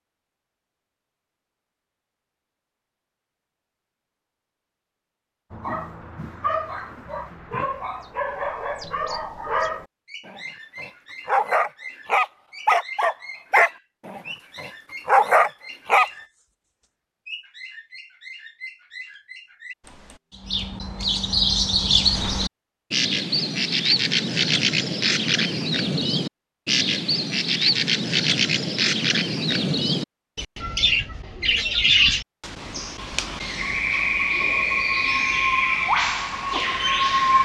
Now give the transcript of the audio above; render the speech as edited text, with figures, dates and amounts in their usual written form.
(no speech)